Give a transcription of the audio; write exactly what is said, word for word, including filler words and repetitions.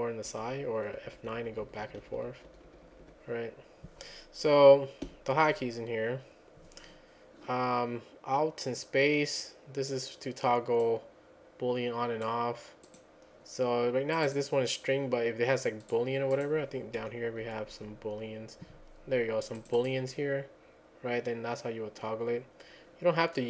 in the side, or F nine and go back and forth. Right. So the hotkeys in here. Um, Alt and space. This is to toggle Boolean on and off. So right now is this one is string, but if it has like Boolean or whatever, I think down here we have some Booleans. There you go, some Booleans here, right? Then that's how you would toggle it. You don't have to